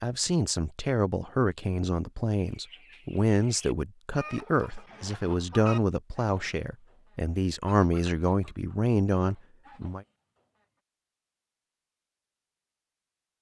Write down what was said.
I've seen some terrible hurricanes on the plains, winds that would cut the earth as if it was done with a plowshare, and these armies are going to be rained on.